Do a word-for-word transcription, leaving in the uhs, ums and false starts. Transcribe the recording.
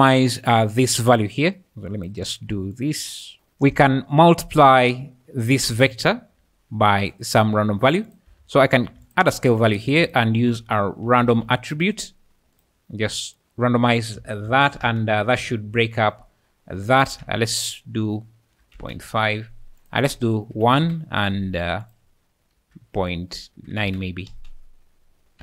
uh, this value here. Let me just do this. We can multiply this vector by some random value. So I can add a scale value here and use our random attribute. Just randomize that, and uh, that should break up that. Uh, let's do zero point five. Uh, let's do one and uh, zero point nine maybe.